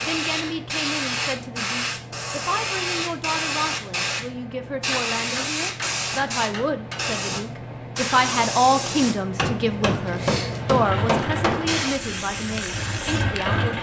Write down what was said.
Then Ganymede came in and said to the Duke, "If I bring in your daughter Rosaland, will you give her to Orlando here?" "That I would," said the Duke, "if I had all kingdoms to give with her." Thor was presently admitted by the maid into the outer